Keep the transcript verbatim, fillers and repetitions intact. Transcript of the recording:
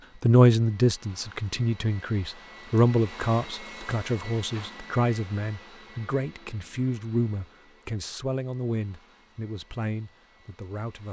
The noise in the distance had continued to increase. The rumble of carts, the clatter of horses, the cries of men, a great confused rumour came swelling on the wind, and it was plain that the rout of a